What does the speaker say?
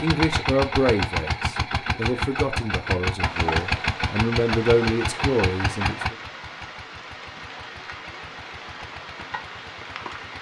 English are a brave race. They have forgotten the horrors of war and remembered only its glories and its